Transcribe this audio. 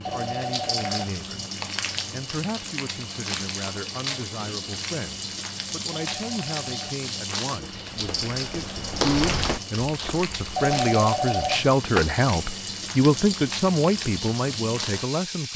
are Nanny's only neighbors, and perhaps you would consider them rather undesirable friends. But when I tell you how they came at once, with blankets and food and all sorts of friendly offers of shelter and help, you will think that some white people might well take a lesson